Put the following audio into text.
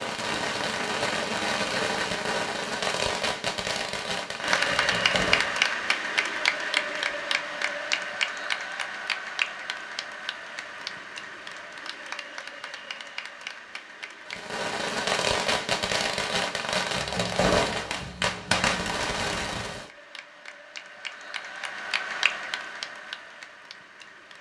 (no speech)